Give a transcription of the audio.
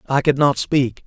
I could not speak.